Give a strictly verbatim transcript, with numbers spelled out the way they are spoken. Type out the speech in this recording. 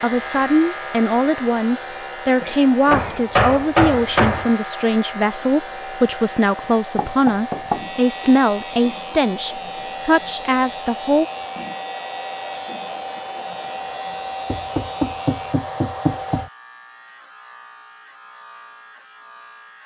Of a sudden, and all at once, there came wafted over the ocean from the strange vessel, which was now close upon us, a smell, a stench, such as the whole